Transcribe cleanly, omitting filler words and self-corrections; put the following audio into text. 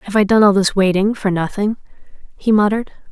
"Have I done all this waiting for nothing?" he muttered.